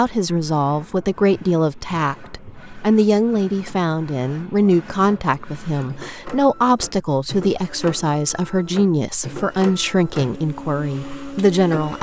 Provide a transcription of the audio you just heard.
out his resolve with a great deal of tact, and the young lady found in renewed contact with him no obstacle to the exercise of her genius for unshrinking inquiry. The general